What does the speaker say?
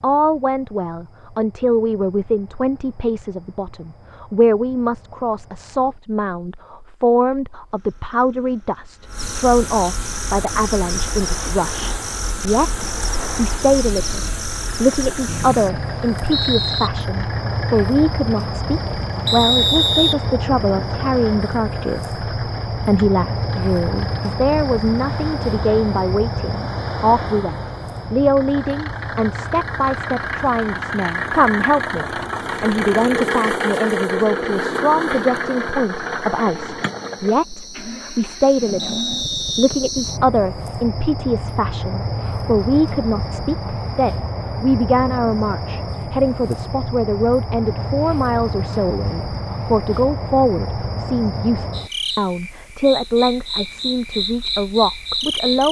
All went well until we were within 20 paces of the bottom, where we must cross a soft mound formed of the powdery dust thrown off by the avalanche in its rush. Yet we stayed a little, looking at each other in piteous fashion, for we could not speak. Well, it will save us the trouble of carrying the cartridges. And he laughed drearily. As there was nothing to be gained by waiting, off we went, Leo leading and step by step trying the snow. Come, help me. And he began to fasten the end of his rope to a strong projecting point of ice. Yet we stayed a little, looking at each other in piteous fashion, for we could not speak. Then we began our march, heading for the spot where the road ended 4 miles or so away, for to go forward seemed useless. Down, till at length I seemed to reach a rock, which alone